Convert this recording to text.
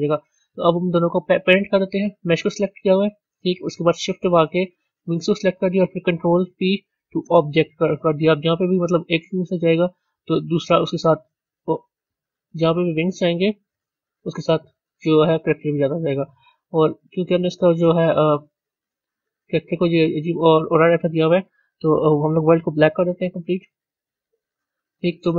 तो अब हम दोनों को पेरेंट कर देते हैं। मैश को सिलेक्ट किया हुआ है, ठीक। उसके बाद शिफ्ट दबा के विंग्स को सिलेक्ट कर दिया और फिर कंट्रोल P टू ऑब्जेक्ट कर दिया। अब यहाँ पे भी मतलब एक विंग से जाएगा तो दूसरा उसके साथ, जहाँ पे भी विंग्स जाएंगे उसके साथ जो है कैरेक्टर भी ज़्यादा जाएगा। और क्योंकि हमने इसका जो है कैरेक्टर को ये अजीब और ऐसा दिया हुआ है तो हम लोग वर्ल्ड को ब्लैक कर देते हैं कंप्लीट, ठीक। तो